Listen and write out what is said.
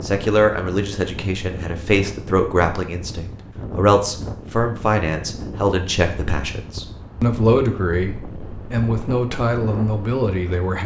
Secular and religious education had effaced the throat-grappling instinct, or else firm finance held in check the passions. Of low degree, and with no title of nobility, they were